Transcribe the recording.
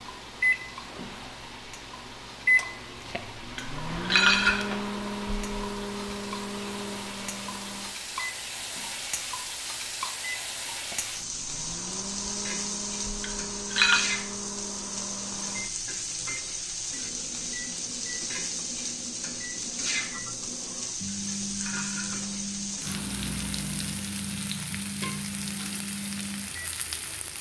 (no speech)